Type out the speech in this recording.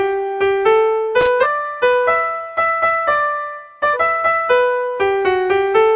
(no speech)